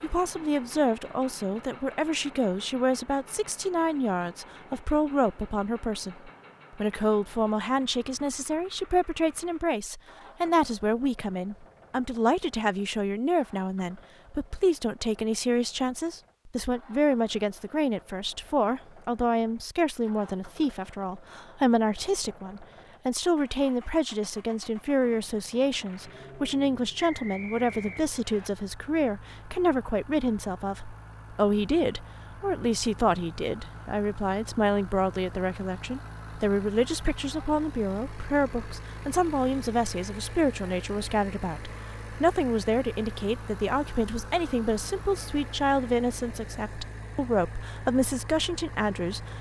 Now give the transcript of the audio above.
You possibly observed also that wherever she goes, she wears about 69 yards of pearl rope upon her person. When a cold, formal handshake is necessary, she perpetrates an embrace, and that is where we come in. I'm delighted to have you show your nerve now and then, but please don't take any serious chances. This went very much against the grain at first, for, although I am scarcely more than a thief after all, I am an artistic one, and still retain the prejudice against inferior associations, which an English gentleman, whatever the vicissitudes of his career, can never quite rid himself of. Oh, he did, or at least he thought he did, I replied, smiling broadly at the recollection. There were religious pictures upon the bureau, prayer books, and some volumes of essays of a spiritual nature were scattered about. Nothing was there to indicate that the occupant was anything but a simple, sweet child of innocence except the rope of Mrs. Gushington Andrews,